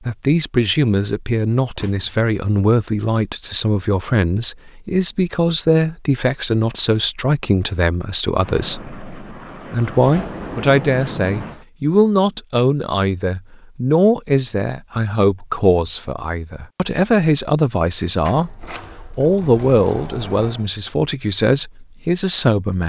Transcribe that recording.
That these presumers appear not in this very unworthy light to some of your friends is because their defects are not so striking to them as to others. And why? But I dare say you will not own either, nor is there, I hope, cause for either. Whatever his other vices are, all the world, as well as Mrs. Fortescue says, he is a sober man.